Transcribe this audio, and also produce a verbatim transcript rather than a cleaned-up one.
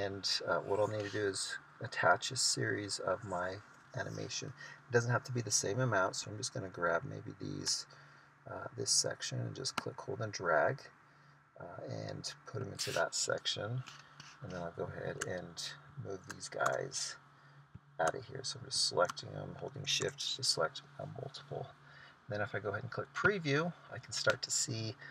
And uh, what I'll need to do is attach a series of my animation. It doesn't have to be the same amount, so I'm just going to grab maybe these, uh, this section and just click, hold, and drag uh, and put them into that section. And then I'll go ahead and move these guys out of here. So I'm just selecting them, holding shift to select a multiple. And then if I go ahead and click preview, I can start to see